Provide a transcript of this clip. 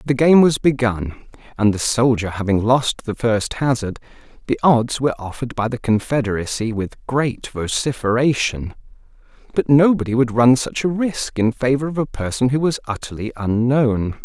The game was begun, and the soldier having lost the first hazard, the odds were offered by the Confederacy with great vociferation. But nobody would run such a risk in favour of a person who was utterly unknown.